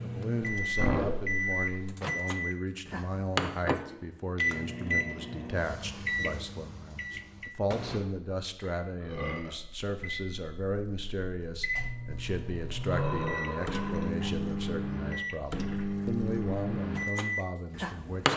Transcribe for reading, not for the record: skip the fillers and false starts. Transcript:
The wind was set up in the morning, but only reached a mile in height before the instrument was detached by slow mounts. Faults in the dust strata in these surfaces are very mysterious and should be instructive in the explanation of certain ice problems. One on cone bobbins from which